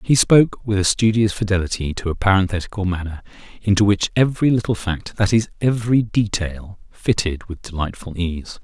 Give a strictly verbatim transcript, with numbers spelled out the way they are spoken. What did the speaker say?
He spoke with a studious fidelity to a parenthetical manner, into which every little fact, that is, every detail, fitted with delightful ease.